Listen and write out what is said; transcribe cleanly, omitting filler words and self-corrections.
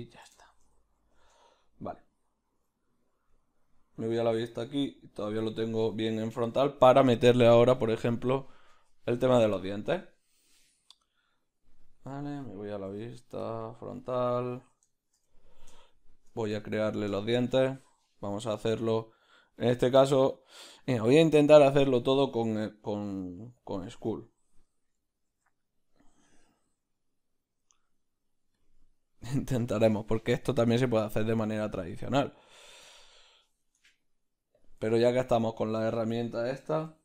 Y ya está. Vale. Me voy a la vista aquí. Todavía lo tengo bien en frontal para meterle ahora, por ejemplo, el tema de los dientes. Vale, me voy a la vista frontal. Voy a crearle los dientes. Vamos a hacerlo. En este caso, voy a intentar hacerlo todo con Skull. Intentaremos, porque esto también se puede hacer de manera tradicional. Pero ya que estamos con la herramienta esta,